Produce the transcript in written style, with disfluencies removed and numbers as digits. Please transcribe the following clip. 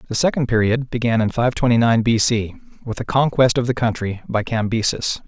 The second period began in 529 BC with the conquest of the country by Cambyses.